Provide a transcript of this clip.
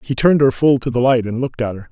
He turned her full to the light and looked at her.